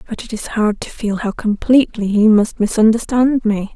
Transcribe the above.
but it is hard to feel how completely he must misunderstand me.